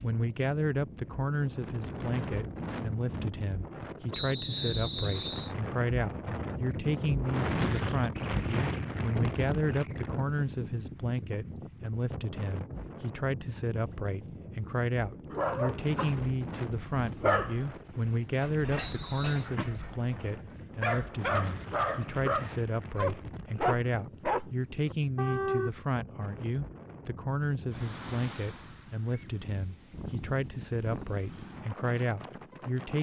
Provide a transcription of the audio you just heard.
When we gathered up the corners of his blanket and lifted him, he tried to sit upright and cried out, "You're taking me to the front, aren't you?" When we gathered up the corners of his blanket and lifted him, he tried to sit upright and cried out, "You're taking me to the front, aren't you?" When we gathered up the corners of his blanket and lifted him, he tried to sit upright and cried out, "You're taking me to the front, aren't you?" The corners of his blanket and lifted him, he tried to sit upright and cried out, "You're taking